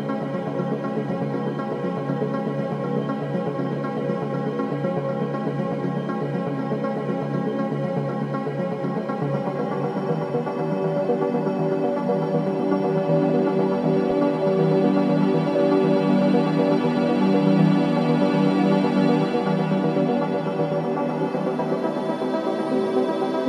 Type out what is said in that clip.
(no speech)